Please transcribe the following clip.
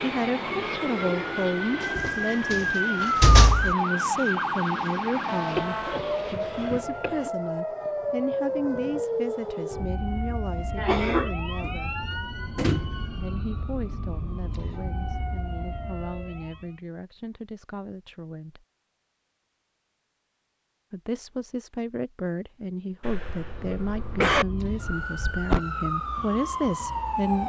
We had a comfortable home, plenty to eat, and was safe from every harm. But he was a prisoner, and having these visitors made him realize it more than ever. Then he poised on level wings and looked around in every direction to discover the truant. But this was his favorite bird, and he hoped that there might be some reason for sparing him. "What is this? And